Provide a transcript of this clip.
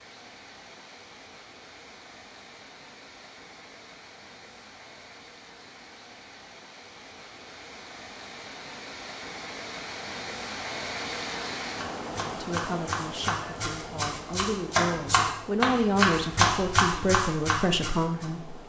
To recover from the shock of being called a little girl, when all the honours of her 14th birthday were fresh upon her.